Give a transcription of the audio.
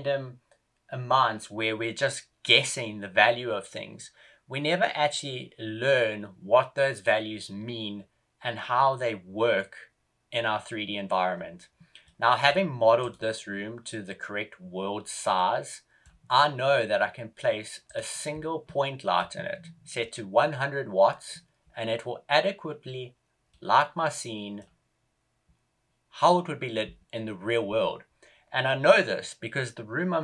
amounts where we're just guessing the value of things, we never actually learn what those values mean and how they work in our 3D environment. Now, having modeled this room to the correct world size, I know that I can place a single point light in it, set to 100 watts, and it will adequately light my scene how it would be lit in the real world. And I know this because the room I'm